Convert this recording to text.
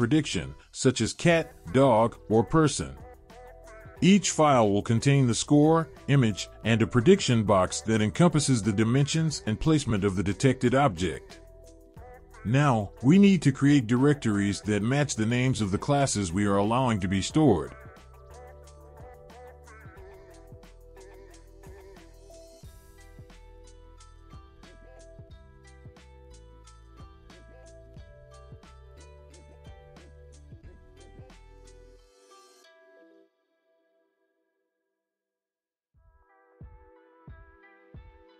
prediction, such as cat, dog, or person. Each file will contain the score, image, and a prediction box that encompasses the dimensions and placement of the detected object. Now, we need to create directories that match the names of the classes we are allowing to be stored.